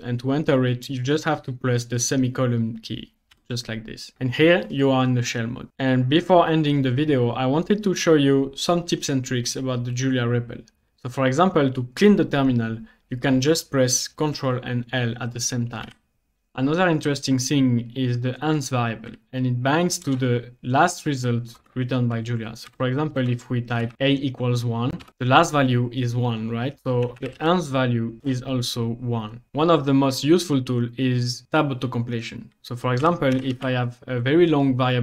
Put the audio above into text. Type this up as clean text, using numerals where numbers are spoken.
And to enter it, you just have to press the semicolon key, just like this. And here you are in the shell mode. And before ending the video, I wanted to show you some tips and tricks about the Julia REPL. So for example, to clean the terminal, you can just press Ctrl and L at the same time. Another interesting thing is the ANS variable, and it binds to the last result returned by Julia. So for example, if we type a equals 1, the last value is 1, right? So the ANS value is also 1. One of the most useful tools is tab autocompletion. So for example, if I have a very long variable